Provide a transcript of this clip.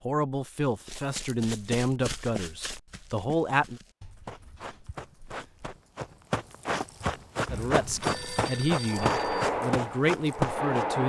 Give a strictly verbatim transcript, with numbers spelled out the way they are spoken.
Horrible filth festered in the dammed-up gutters. The whole atmosphere. Radetzky had he viewed it, would have greatly preferred it to